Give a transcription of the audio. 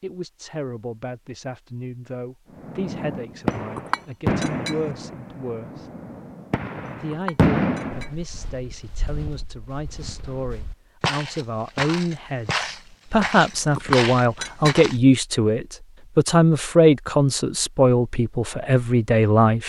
It was terrible bad this afternoon though. These headaches of mine are getting worse and worse. The idea of Miss Stacy telling us to write a story out of our own heads. Perhaps after a while I'll get used to it, but I'm afraid concerts spoil people for everyday life.